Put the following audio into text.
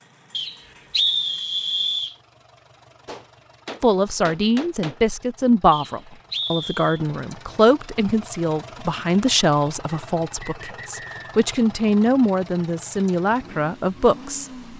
full of sardines and biscuits and Bovril. All of the garden room, cloaked and concealed behind the shelves of a false bookcase, which contained no more than the simulacra of books.